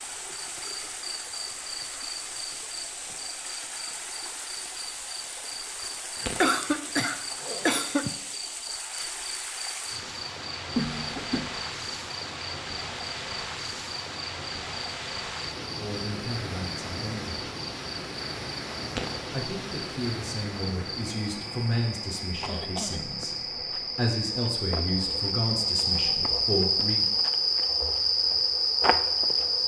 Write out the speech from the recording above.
I think that here the same word is used for man's dismission of his sins, as is elsewhere used for God's dismission, or